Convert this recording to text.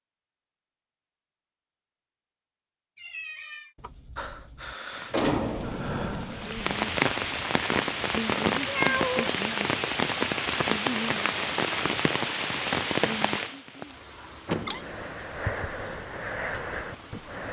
(no speech)